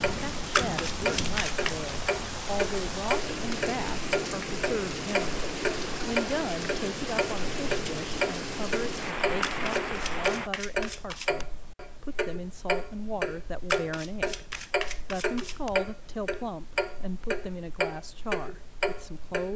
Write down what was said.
That shed is very nice wood, although rocks and bats are preferred generally. When done, take it up on a fish dish and cover it with eggshell with drawn butter and parsley. Put them in salt and water that will bear an egg. Let them scald till plump, and put them in a glass jar, with some cloves